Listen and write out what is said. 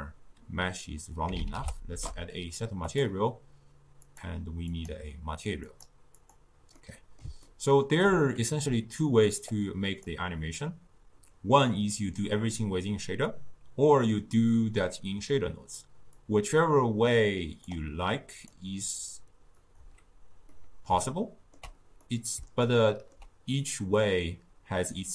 mesh is running enough. Let's add a set material, and we need a material. Okay, so there are essentially two ways to make the animation. One is you do everything within shader, or you do that in shader nodes. Whichever way you like is possible. But each way has its